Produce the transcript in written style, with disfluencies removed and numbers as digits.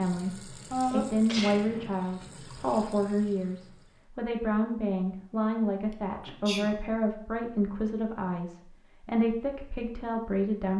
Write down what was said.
family, a thin, wiry child, tall for her years, with a brown bang lying like a thatch over a pair of bright, inquisitive eyes, and a thick pigtail braided down